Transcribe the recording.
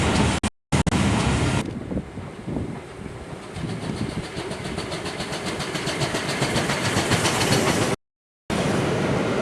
(no speech)